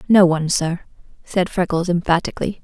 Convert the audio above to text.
"No one, sir," said Freckles emphatically.